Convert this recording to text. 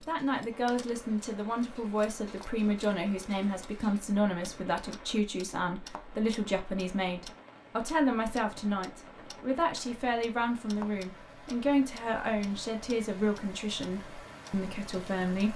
That night the girls listened to the wonderful voice of the prima donna whose name has become synonymous with that of Choo-Choo-san, the little Japanese maid. "I'll tell them myself tonight." With that she fairly ran from the room, and going to her own shed tears of real contrition. In the Kettle family.